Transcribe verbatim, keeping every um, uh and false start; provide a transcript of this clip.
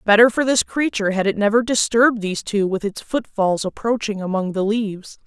Better for this creature had it never disturbed these two with its footfalls approaching among the leaves.